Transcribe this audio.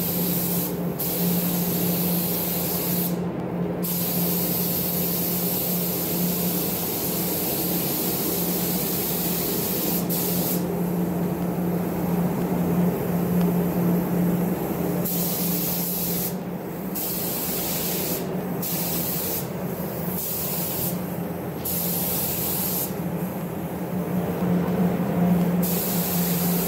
(no speech)